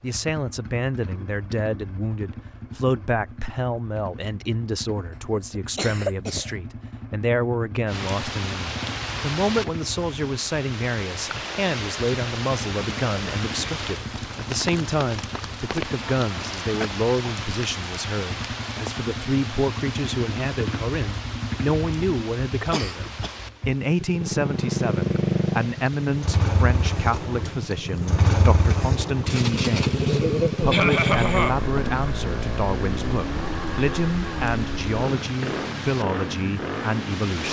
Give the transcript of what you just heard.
The assailants, abandoning their dead and wounded, flowed back pell-mell and in disorder towards the extremity of the street, and there were again lost in ruin. The moment when the soldier was sighting Marius, a hand was laid on the muzzle of the gun and obstructed it. At the same time, the click of guns as they were lowered into position was heard. As for the 3 poor creatures who inhabited Corinth, no one knew what had become of them. In 1877, an eminent French Catholic physician, Dr. Constantine James, published an elaborate answer to Darwin's book, Religion and Geology, Philology and Evolution.